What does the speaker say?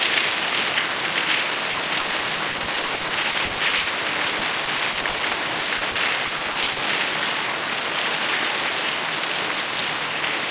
(no speech)